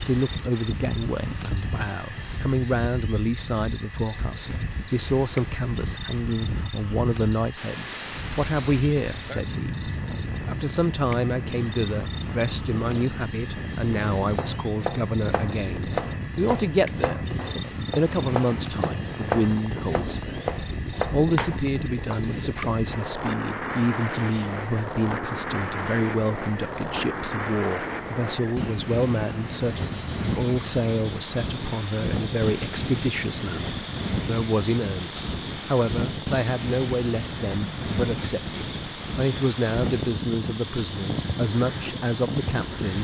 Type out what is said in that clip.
He looked over the gangway and bow. Coming round on the lee side of the forecastle, he saw some canvas hanging on one of the knightheads. "What have we here?" said he. "After some time I came thither, dressed in my new habit, and now I was called governor again." "We ought to get there," he said, "in a couple of months' time, if the wind holds fair." All this appeared to be done with surprising speed, even to me, who had been accustomed to very well conducted ships of war. The vessel was well manned, certainly, and all sail were set upon her in a very expeditious manner. Governor was in earnest, however, but I had no way left them but accept it; and it was now the business of the prisoners, as much as of the captain,